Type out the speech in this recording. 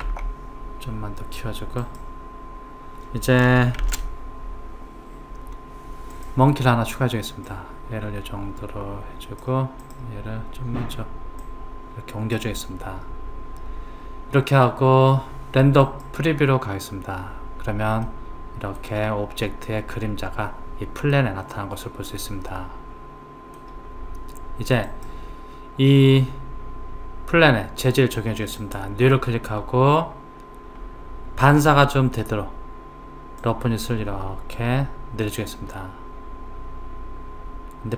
좀만 더 키워주고, 이제 몽키를 하나 추가해주겠습니다. 얘를 이 정도로 해주고 얘를 좀 먼저 이렇게 옮겨주겠습니다. 이렇게 하고 렌더 프리뷰로 가겠습니다. 그러면 이렇게 오브젝트의 그림자가 이 플랜에 나타난 것을 볼 수 있습니다. 이제 이 플랜에 재질 적용해 주겠습니다. 뉴를 클릭하고 반사가 좀 되도록 러프니스를 이렇게 내려주겠습니다. 근데